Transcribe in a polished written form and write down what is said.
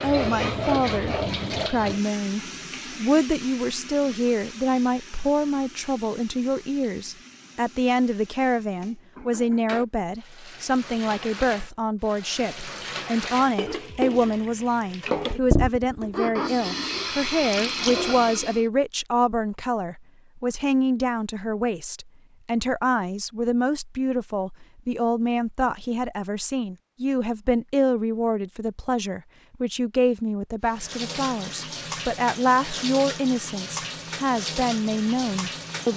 "Oh, my father!" cried Mary, "would that you were still here, that I might pour my trouble into your ears!" At the end of the caravan was a narrow bed, something like a berth on board ship, and on it a woman was lying, who was evidently very ill. Her hair, which was of a rich auburn colour, was hanging down to her waist, and her eyes were the most beautiful the old man thought he had ever seen. "You have been ill rewarded for the pleasure which you gave me with the basket of flowers, but at last your innocence has been made known.